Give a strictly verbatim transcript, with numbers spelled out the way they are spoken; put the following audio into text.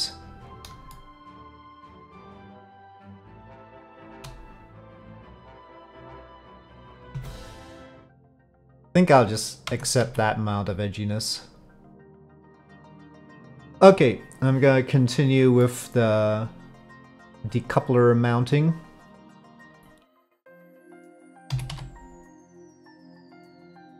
I think I'll just accept that amount of edginess. Okay, I'm gonna continue with the decoupler mounting.